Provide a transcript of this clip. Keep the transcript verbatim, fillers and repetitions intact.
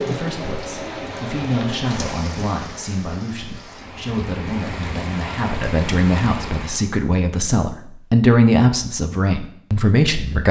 In the first place, the female shadow on the blind seen by Lucian showed that a woman had been in the habit of entering the house by the secret way of the cellar, and during the absence of rain. Information regarding